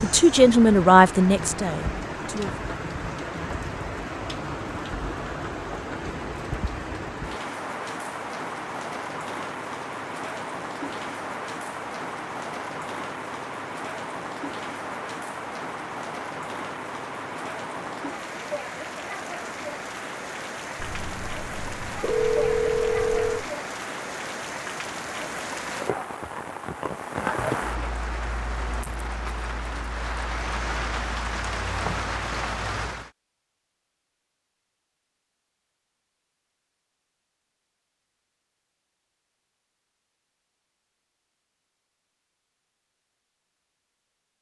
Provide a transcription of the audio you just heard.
The two gentlemen arrived the next day to...